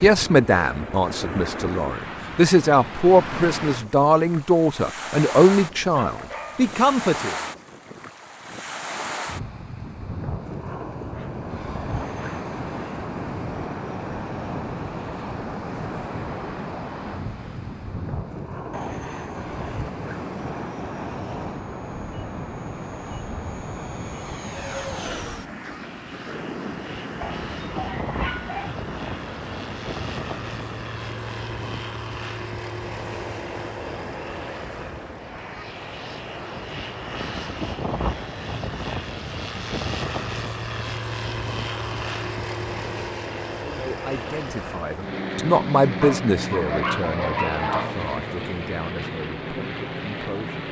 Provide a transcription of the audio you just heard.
"Yes, madame," answered Mr. Lorry. "This is our poor prisoner's darling daughter and only child. Be comforted." Identify them. "It's not my business here," returned Madame Defarge, looking down at her with perfect composure.